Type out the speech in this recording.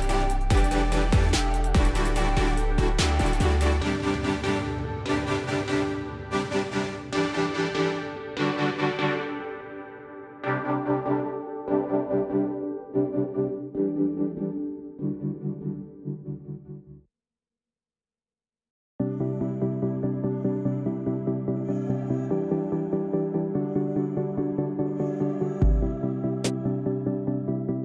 (no speech)